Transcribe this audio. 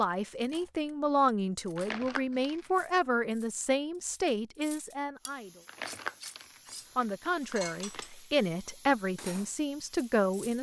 life, anything belonging to it will remain forever in the same state is an idol. On the contrary, in it, everything seems to go in a